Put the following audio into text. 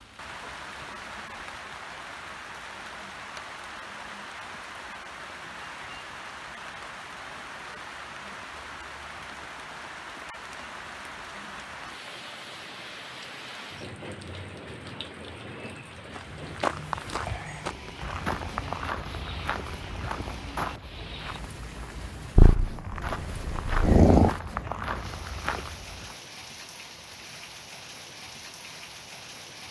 (no speech)